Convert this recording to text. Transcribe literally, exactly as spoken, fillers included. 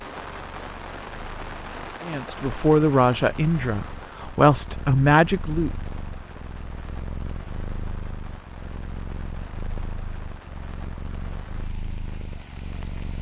danced before the Raja Indra, whilst a magic lute